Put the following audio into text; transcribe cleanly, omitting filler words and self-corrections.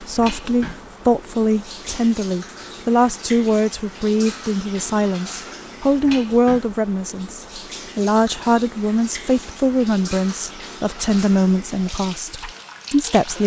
Softly, thoughtfully, tenderly, the last two words were breathed into the silence, holding a world of reminiscence, a large-hearted woman's faithful remembrance of tender moments in the past.